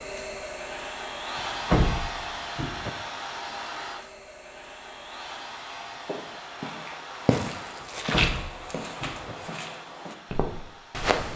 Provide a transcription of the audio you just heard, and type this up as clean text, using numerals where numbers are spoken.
(no speech)